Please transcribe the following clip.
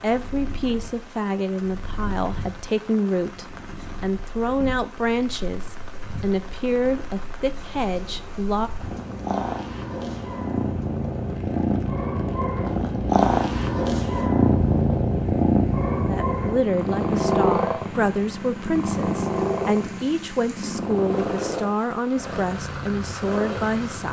Every piece of faggot in the pile had taken root, and thrown out branches, and appeared a thick hedge that glittered like a star. Brothers were princes, and each went to school with a star on his breast and a sword by his side.